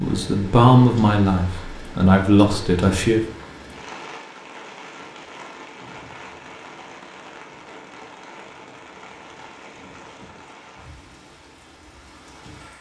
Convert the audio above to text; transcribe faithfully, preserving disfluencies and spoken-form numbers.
It was the balm of my life, and I've lost it, I fear.